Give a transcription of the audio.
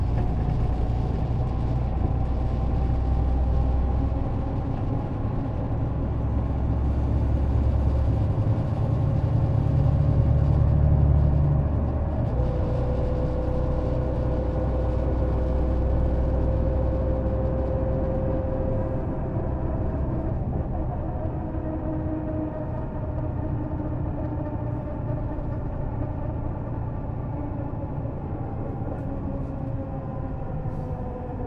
(no speech)